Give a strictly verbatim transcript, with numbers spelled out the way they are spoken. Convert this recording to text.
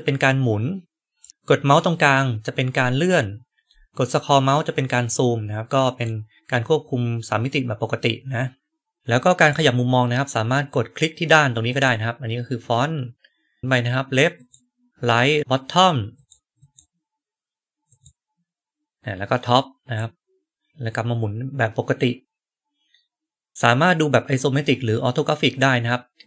เป็นการหมุนกดเมาส์ตรงกลางจะเป็นการเลื่อนกดสครอลเมาส์จะเป็นการซูมนะครับก็เป็นการควบคุมสามมิติแบบปกตินะแล้วก็การขยับมุมมองนะครับสามารถกดคลิกที่ด้านตรงนี้ก็ได้นะครับอันนี้ก็คือฟอนต์ไปนะครับ left right bottom แล้วก็ top นะครับแล้วกลับมาหมุนแบบปกติสามารถดูแบบ isometric หรือ orthographic ได้นะครับ